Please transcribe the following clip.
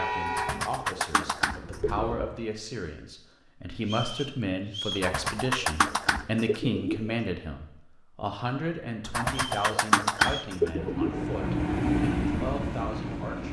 and officers the power of the Assyrians, and he mustered men for the expedition, and the king commanded him 120,000 fighting men on foot, and 12,000 archers.